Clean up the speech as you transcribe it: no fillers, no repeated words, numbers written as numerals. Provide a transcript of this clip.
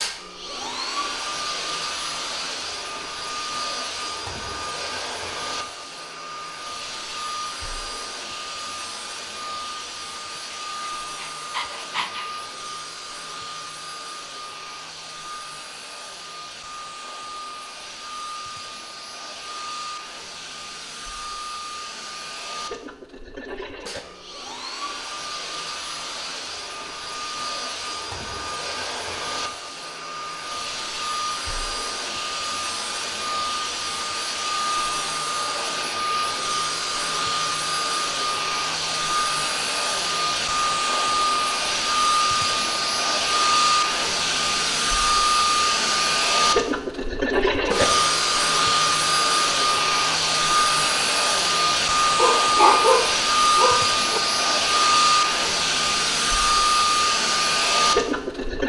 (no speech)